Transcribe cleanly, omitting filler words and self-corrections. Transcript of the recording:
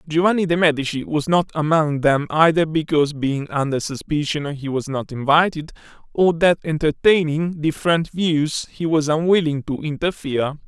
Giovanni de' Medici was not among them either because, being under suspicion, he was not invited, or that entertaining different views he was unwilling to interfere